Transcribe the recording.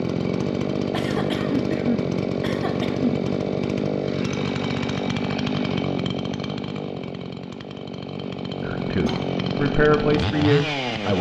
Prepare a place for you.